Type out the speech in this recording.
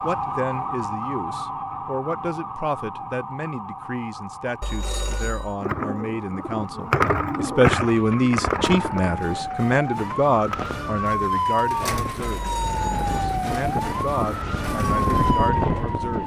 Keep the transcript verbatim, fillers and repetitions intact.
What, then, is the use, or what does it profit that many decrees and statutes thereon are made in the council, especially when these chief matters, commanded of God, are neither regarded nor observed? Commanded of God are neither regarded nor observed.